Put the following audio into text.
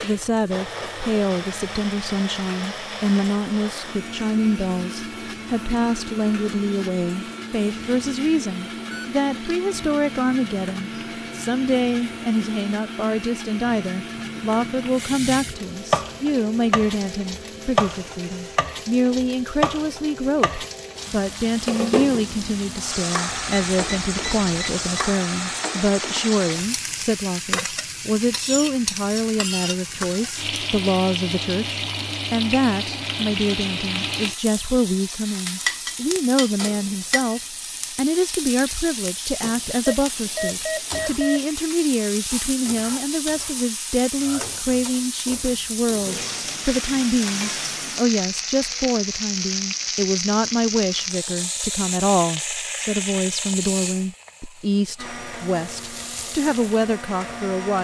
The Sabbath, pale with September sunshine, and monotonous with chiming bells, had passed languidly away. Faith versus reason. That prehistoric Armageddon. Someday, and a day not far distant either, Lawford will come back to us. You, my dear Danton, forgive the freedom. Merely incredulously groped. But Danton merely continued to stare, as if into the quiet open aquarium. But surely, said Lawford, was it so entirely a matter of choice, the laws of the Church? And that, my dear Danton, is just where we come in. We know the man himself, and it is to be our privilege to act as a buffer state, to be intermediaries between him and the rest of his deadly, craving, sheepish world, for the time being. Oh yes, just for the time being. It was not my wish, Vicar, to come at all, said a voice from the doorway. East, west. To have a weathercock for a while.